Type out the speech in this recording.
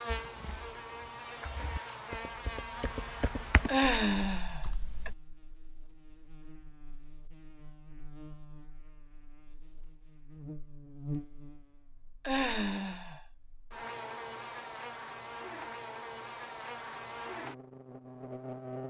(no speech)